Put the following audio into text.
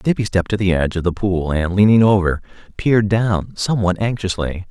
Dippy stepped to the edge of the pool and, leaning over, peered down somewhat anxiously.